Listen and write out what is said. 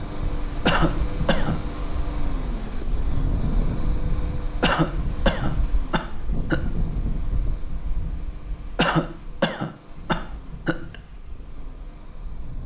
(no speech)